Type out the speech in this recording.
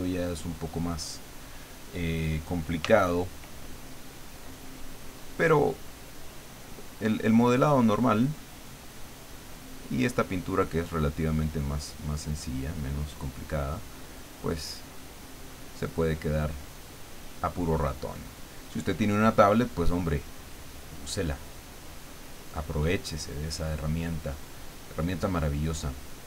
ya es un poco más complicado, pero el modelado normal y esta pintura que es relativamente más sencilla, menos complicada, pues se puede quedar a puro ratón. Si usted tiene una tablet, pues hombre, úsela, aprovéchese de esa herramienta maravillosa